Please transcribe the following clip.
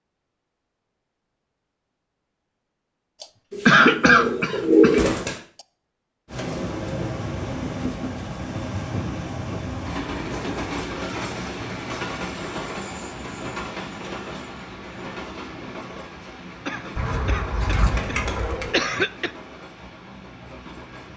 (no speech)